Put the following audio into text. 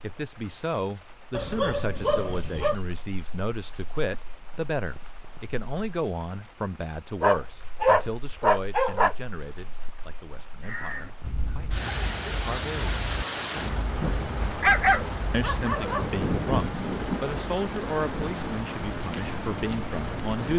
If this be so, the sooner such a civilization receives notice to quit, the better. It can only go on from bad to worse, until destroyed and regenerated, like the Western Empire, by barbarians. Punished simply for being drunk, but a soldier or a policeman should be punished for being drunk on duty.